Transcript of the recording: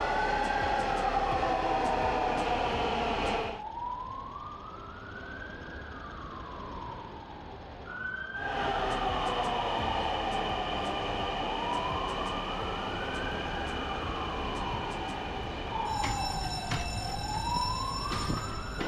(no speech)